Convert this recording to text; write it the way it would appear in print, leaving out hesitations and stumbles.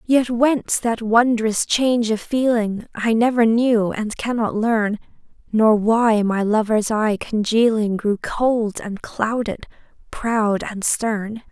Yet whence that wondrous change of feeling I never knew and cannot learn, nor why my lover's eye congealing grew cold and clouded, proud and stern.